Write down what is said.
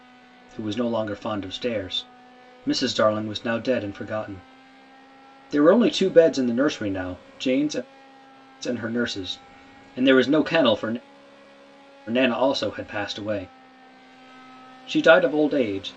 who was no longer fond of stairs. Mrs. Darling was now dead and forgotten. There were only 2 beds in the nursery now, Jane's and her nurse's, and there was no kennel, for Nana also had passed away. She died of old age,